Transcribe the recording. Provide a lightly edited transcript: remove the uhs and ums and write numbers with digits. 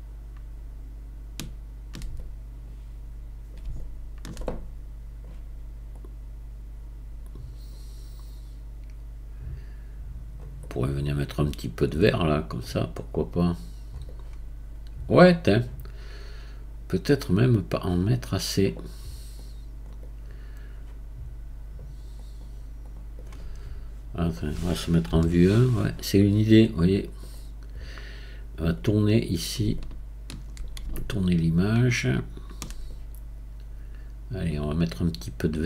On pourrait venir mettre un petit peu de vert là, comme ça, pourquoi pas. Ouais, peut-être même pas en mettre assez. Attends, on va se mettre en vue 1, ouais, c'est une idée, vous voyez. On va tourner ici, tourner l'image. Allez, on va mettre un petit peu de vert.